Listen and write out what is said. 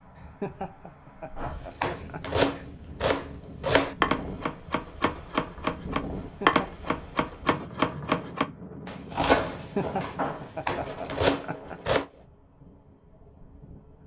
(no speech)